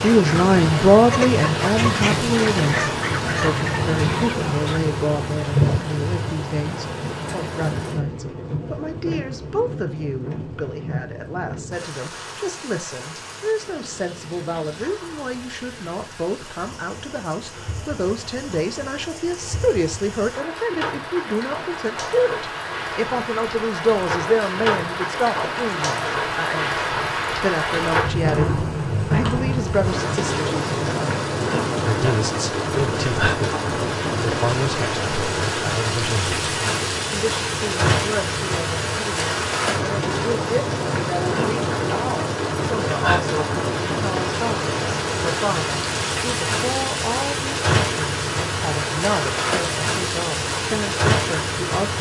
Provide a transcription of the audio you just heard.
He was lying broadly and unhappily awake. So very frequently lay broadly and unhappily awake these days, or rather nights. But my dears, both of you, Billy had at last said to them, just listen. There is no sensible valid reason why you should not both come out to the house for those 10 days, and I shall feel seriously hurt and offended if you do not consent to do it. If I can open these doors, is there a man who could stop the queen? I asked. Then after a moment she added, I believe his brothers and sisters used to know. My dentists feel the teeth. The farmer's house after the out of Virginia. Conditions to the rest of the good difference that will reach at all. Something also her father, who before all these questions had acknowledged her as his own, demonstration to us